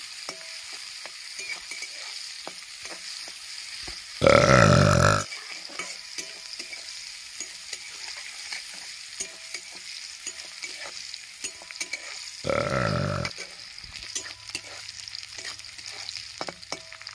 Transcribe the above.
(no speech)